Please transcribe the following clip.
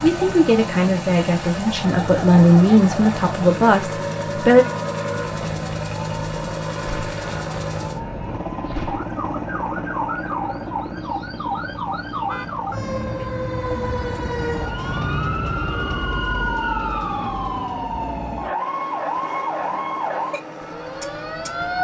We think we get a kind of vague apprehension of what London means from the top of a bus, but